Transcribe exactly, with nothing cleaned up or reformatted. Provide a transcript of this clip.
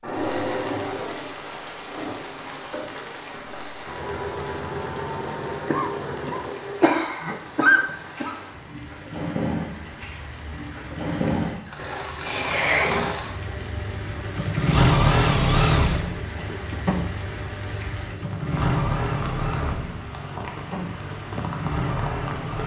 (no speech)